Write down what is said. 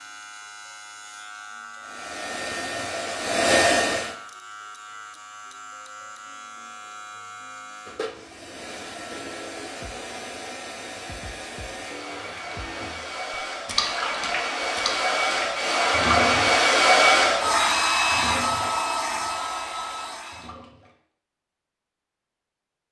(no speech)